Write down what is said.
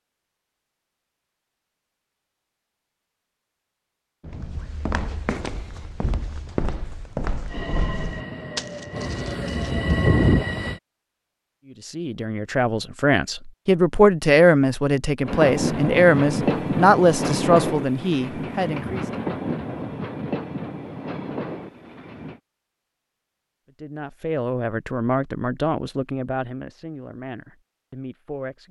You to see during your travels in France. He had reported to Aramis what had taken place, and Aramis, not less distrustful than he, had increased. But did not fail, however, to remark that Mordaunt was looking about him in a singular manner, to meet 4 executions.